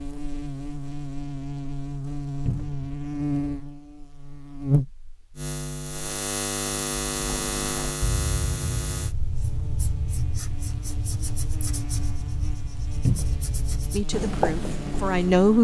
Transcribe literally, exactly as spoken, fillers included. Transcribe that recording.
Me to the proof, for I know who